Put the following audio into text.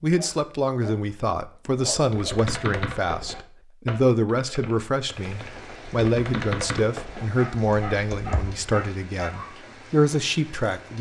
We had slept longer than we thought, for the sun was westering fast, and though the rest had refreshed me, my leg had grown stiff and hurt the more in dangling when we started again. There was a sheep track